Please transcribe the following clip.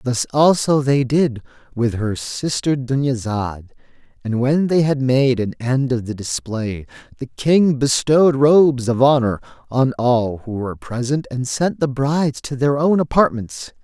Thus also they did with her sister Dunyazad. And when they had made an end of the display, the king bestowed robes of honor on all who were present and sent the brides to their own apartments.